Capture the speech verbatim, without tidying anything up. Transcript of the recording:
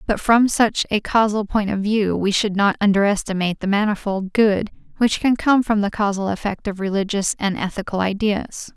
But from such a causal point of view, we should not underestimate the manifold good which can come from the causal effect of religious and ethical ideas.